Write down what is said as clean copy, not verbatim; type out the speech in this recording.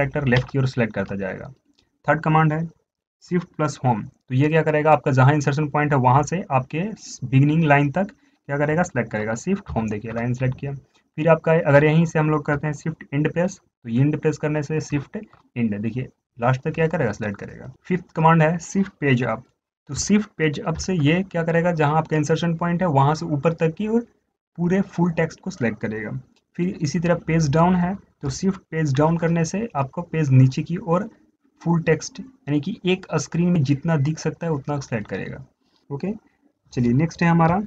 Character left की ओर select करता जाएगा। थर्ड कमांड है शिफ्ट प्लस होम, तो ये क्या करेगा, आपका जहाँ इंसर्शन पॉइंट है वहाँ से आपके बिगिनिंग लाइन तक क्या करेगा, सेलेक्ट करेगा। शिफ्ट होम, देखिए लाइन सेलेक्ट किया। फिर आपका अगर यहीं से हम लोग करते हैं शिफ्ट इंड प्रेस, तो ये इंड प्रेस करने से शिफ्ट इंड, देखिए लास्ट तक क्या करेगा, सेलेक्ट करेगा। फिफ्थ कमांड है शिफ्ट पेज अप, तो शिफ्ट पेज अप से ये क्या करेगा, जहाँ आपका इंसर्शन पॉइंट है वहाँ से ऊपर तक की और पूरे फुल टेक्स्ट को सिलेक्ट करेगा। फिर इसी तरह पेज डाउन है, तो शिफ्ट पेज डाउन करने से आपको पेज नीचे की और फुल टेक्स्ट यानी कि एक स्क्रीन में जितना दिख सकता है उतना सेलेक्ट करेगा। ओके, चलिए नेक्स्ट है हमारा